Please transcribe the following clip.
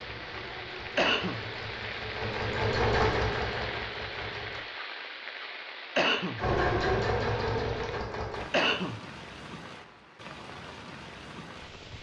(no speech)